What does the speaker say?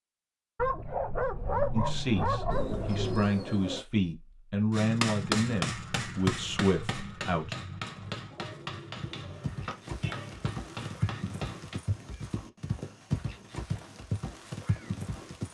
He ceased. He sprang to his feet and ran like a nymph with swift out.